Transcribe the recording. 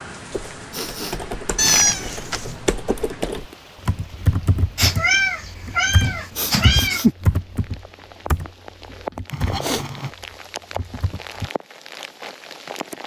(no speech)